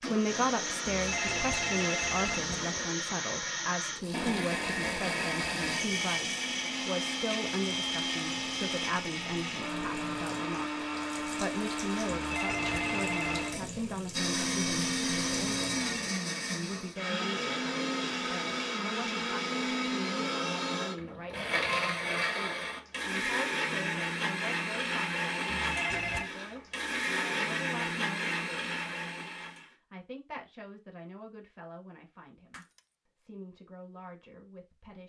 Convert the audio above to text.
When they got upstairs, the question which Arthur had left unsettled, as to who was to be president and who vice, was still under discussion, so that Abby's entrance passed without remark. But Mr. Miller, the butler, assured him that Captain Doniphan had given his orders, and would be very angry about it. I wasn't happy learning the right way to do it. I'm proud to say that I was very I think that shows that I know a good fellow when I find him. Seeming to grow larger, with pettish